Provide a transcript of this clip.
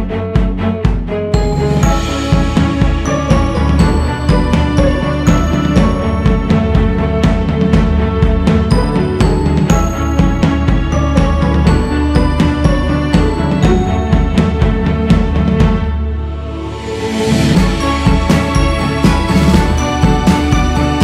(no speech)